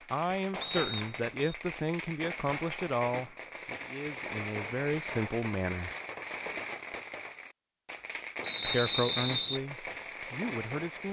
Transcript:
I am certain that if the thing can be accomplished at all, it is in a very simple manner. Scarecrow earnestly, you would hurt his feelings.